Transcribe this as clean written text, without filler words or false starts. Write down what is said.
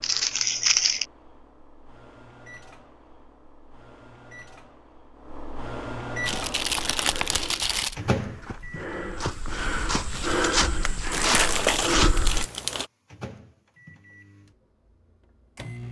(no speech)